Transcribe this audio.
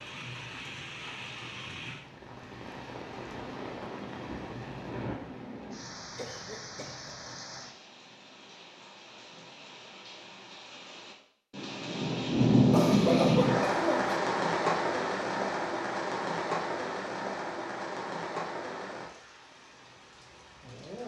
(no speech)